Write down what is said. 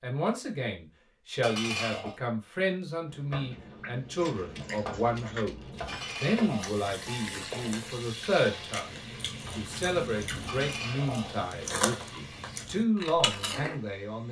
And once again shall ye have become friends unto me, and children of one hope. Then will I be with you for the third time, to celebrate the great noontide with you. Too long hang they on